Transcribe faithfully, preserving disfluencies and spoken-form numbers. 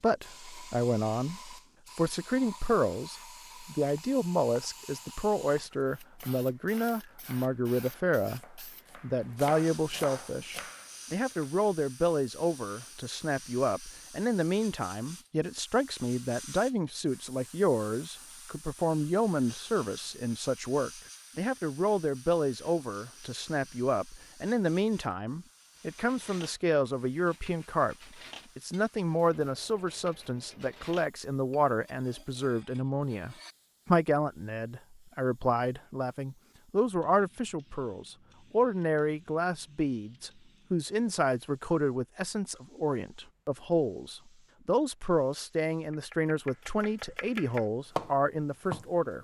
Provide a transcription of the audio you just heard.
But, I went on, for secreting pearls, the ideal mollusk is the pearl oyster Meleagrina margaritifera, that valuable shellfish. They have to roll their bellies over to snap you up, and in the meantime, yet it strikes me that diving suits like yours could perform yeoman service in such work. They have to roll their bellies over to snap you up, and in the meantime, it comes from the scales of a European carp. It's nothing more than a silver substance that collects in the water and is preserved in ammonia. My gallant Ned, I replied, laughing, those were artificial pearls, ordinary glass beads, whose insides were coated with essence of orient, of holes. Those pearls staying in the strainers with twenty to eighty holes are in the first order.